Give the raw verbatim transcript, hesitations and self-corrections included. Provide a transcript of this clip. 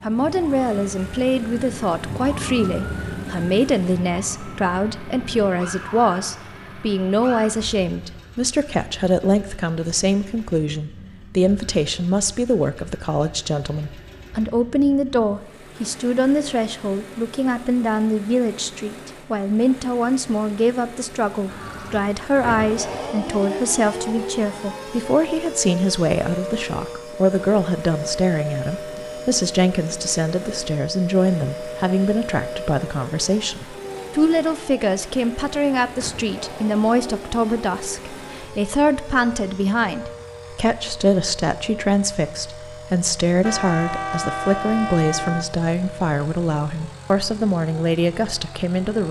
Her modern realism played with the thought quite freely, her maidenliness, proud and pure as it was, being nowise ashamed. Mister Ketch had at length come to the same conclusion. The invitation must be the work of the college gentleman. And opening the door, he stood on the threshold, looking up and down the village street, while Minta once more gave up the struggle, dried her eyes, and told herself to be cheerful. Before he had seen his way out of the shock, or the girl had done staring at him, Missus Jenkins descended the stairs and joined them, having been attracted by the conversation. Two little figures came puttering up the street in the moist October dusk. A third panted behind. Ketch stood a statue transfixed, and stared as hard as the flickering blaze from his dying fire would allow him. In the course of the morning, Lady Augusta came into the room